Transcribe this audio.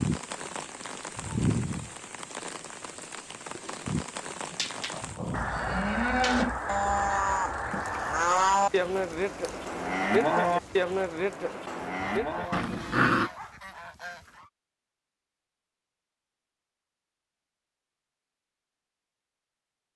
(no speech)